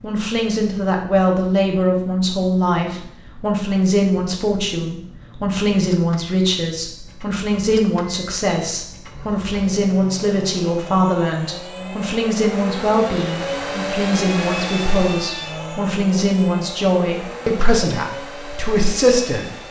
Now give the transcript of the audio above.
One flings into that well the labour of one's whole life. One flings in one's fortune. One flings in one's riches. One flings in one's success. One flings in one's liberty or fatherland. One flings in one's well-being. One flings in one's repose. One flings in one's joy. Be present at, to assist in,